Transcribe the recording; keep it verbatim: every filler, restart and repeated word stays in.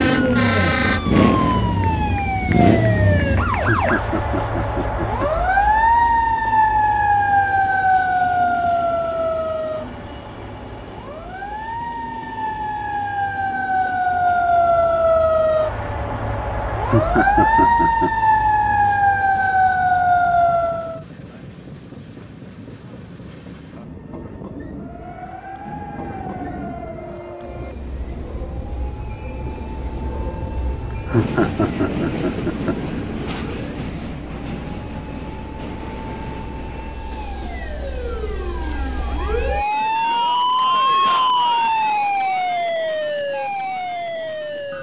(no speech)